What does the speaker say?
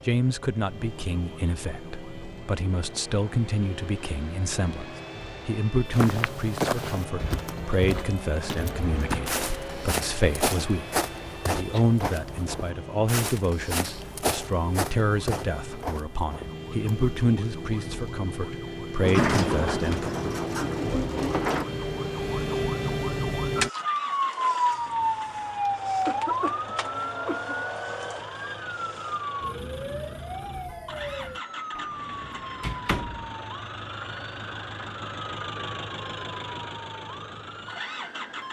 James could not be king in effect, but he must still continue to be king in semblance. He importuned his priests for comfort, prayed, confessed, and communicated, but his faith was weak, and he owned that, in spite of all his devotions, the strong terrors of death were upon him. He importuned his priests for comfort, prayed, confessed, and